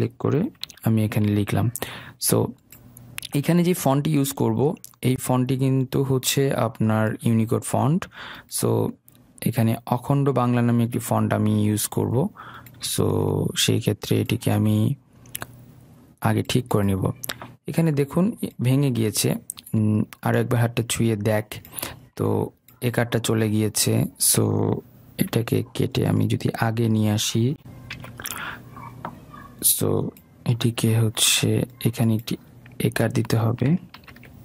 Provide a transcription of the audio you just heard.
Click করে আমি এখানে লিখলাম। সো এখানে যে ফন্টটি ইউজ করব এই ফন্টটি কিন্তু হচ্ছে আপনার ইউনিকোড ফন্ট। সো এখানে অখণ্ড বাংলা নামে একটি ফন্ট আমি ইউজ করব। সো সেই ক্ষেত্রে এটিকে আমি আগে ঠিক করে নেব। এখানে দেখুন ভেঙে গিয়েছে, আর একবার হাতটা ছুঁয়ে দেখ, তো একারটা চলে গিয়েছে। সো এটাকে কেটে আমি যদি আগে নিয়ে আসি, সো এটিকে হচ্ছে এখানে একটি একার দিতে হবে।